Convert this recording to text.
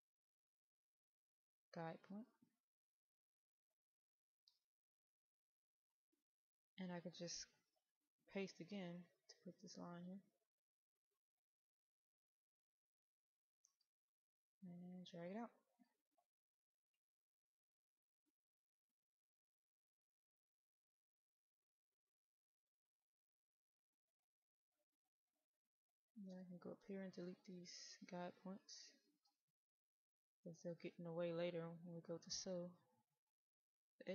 guide point. And I could just paste again to put this line here. And drag it out. And then I can go up here and delete these guide points, because they'll get in the way later when we go to sew.